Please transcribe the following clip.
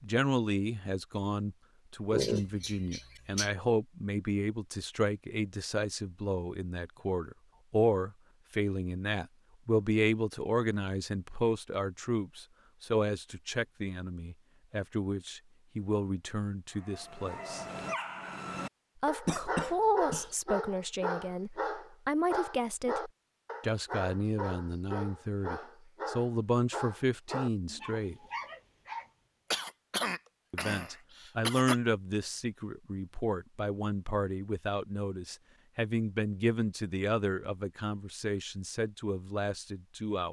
General Lee has gone to Western Virginia, and I hope may be able to strike a decisive blow in that quarter, or, failing in that, we'll be able to organize and post our troops so as to check the enemy, after which he will return to this place. Of course, spoke Nurse Jane again. I might have guessed it. Just got in on the 9:30. Sold the bunch for 15 straight. Event. I learned of this secret report by one party without notice, having been given to the other of a conversation said to have lasted 2 hours.